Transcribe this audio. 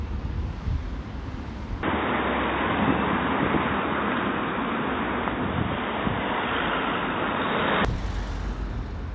(no speech)